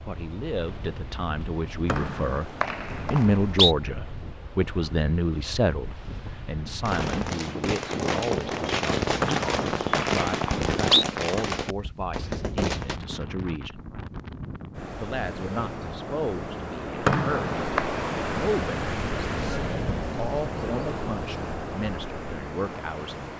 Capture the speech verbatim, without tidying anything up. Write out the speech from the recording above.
But he lived at the time to which we refer in Middle Georgia, which was then newly settled, and Simon, whose wits were always constructive, tried to contract all the coarse vices incident to such a region. The lads were not disposed to be in a hurry. Nobody, as they said, in a far corner country, ministered during work hours in the